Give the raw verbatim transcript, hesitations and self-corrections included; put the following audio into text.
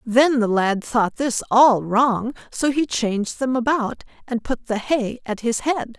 Then the lad thought this all wrong, so he changed them about and put the hay at his head.